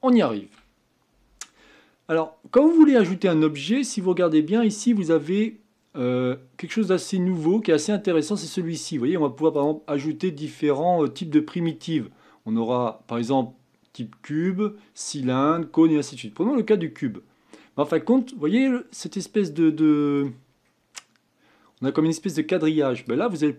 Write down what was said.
On y arrive. Alors, quand vous voulez ajouter un objet, si vous regardez bien ici, vous avez quelque chose d'assez nouveau, qui est assez intéressant, c'est celui-ci. Vous voyez, on va pouvoir par exemple ajouter différents types de primitives. On aura par exemple type cube, cylindre, cône et ainsi de suite. Prenons le cas du cube. En fin de compte, vous voyez cette espèce on a comme une espèce de quadrillage. Ben là, vous allez